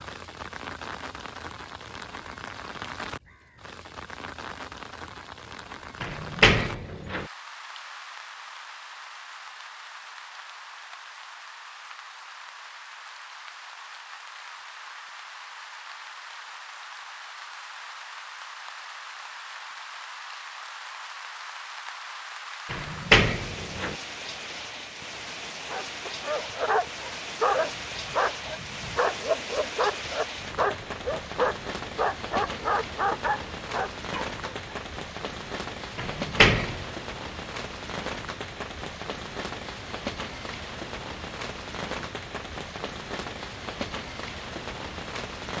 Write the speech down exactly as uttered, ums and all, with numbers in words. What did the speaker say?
(no speech)